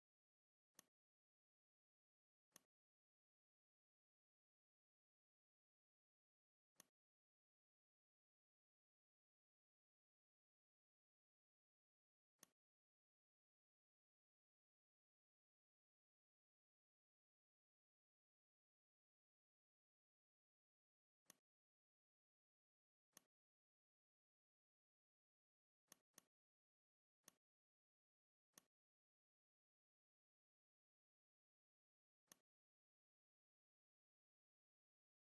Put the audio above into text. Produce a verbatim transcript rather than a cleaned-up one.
(no speech)